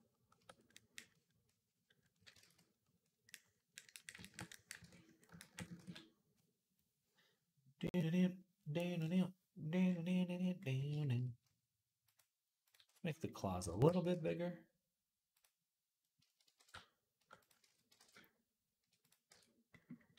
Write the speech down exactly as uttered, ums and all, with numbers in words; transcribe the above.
Make the claws a little bit bigger.